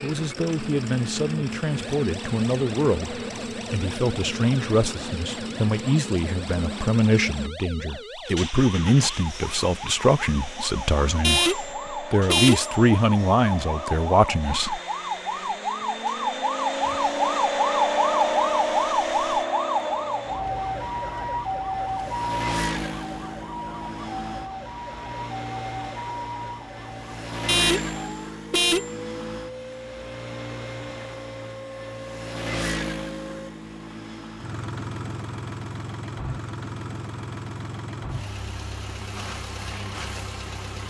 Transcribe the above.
It was as though he had been suddenly transported to another world, and he felt a strange restlessness that might easily have been a premonition of danger. "It would prove an instinct of self-destruction," said Tarzan. "There are at least 3 hunting lions out there watching us."